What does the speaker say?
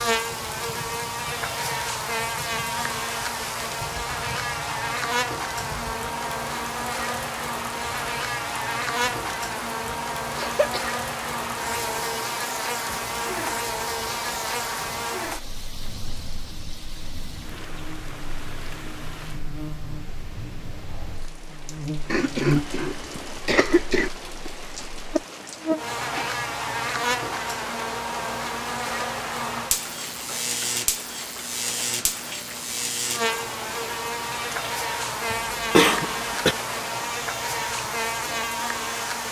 (no speech)